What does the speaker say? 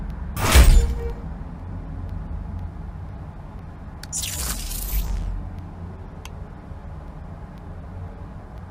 (no speech)